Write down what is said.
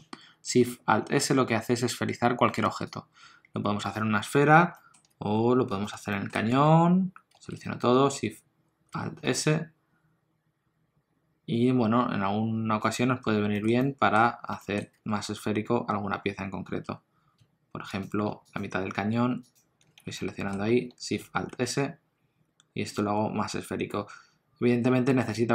Shift-Alt-S lo que hace es esferizar cualquier objeto. Lo podemos hacer en una esfera o lo podemos hacer en el cañón. Selecciono todo, Shift-Alt-S. Y bueno, en alguna ocasión nos puede venir bien para hacer más esférico alguna pieza en concreto. Por ejemplo, la mitad del cañón. Voy seleccionando ahí, Shift-Alt-S. Y esto lo hago más esférico. Evidentemente necesita